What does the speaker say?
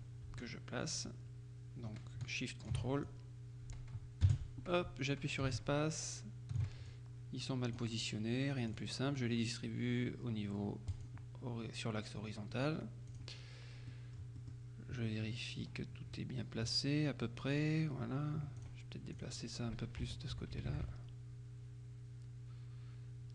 que je place. Donc Shift-Ctrl. Hop, j'appuie sur espace. Ils sont mal positionnés, rien de plus simple. Je les distribue au niveau sur l'axe horizontal. Je vérifie que tout est bien placé à peu près. Voilà. Je vais peut-être déplacer ça un peu plus de ce côté-là.